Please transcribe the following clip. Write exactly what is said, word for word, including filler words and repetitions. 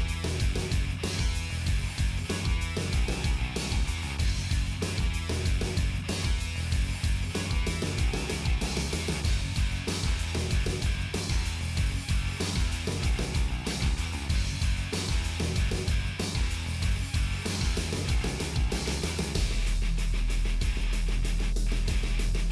(no speech)